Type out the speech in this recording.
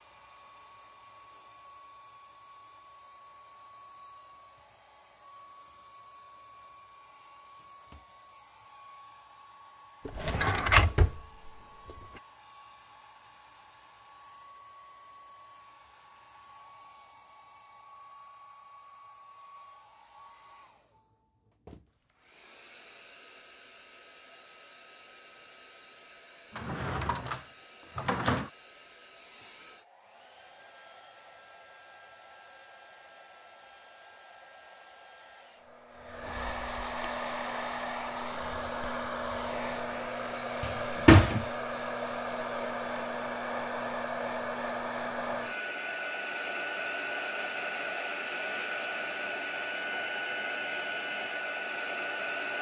(no speech)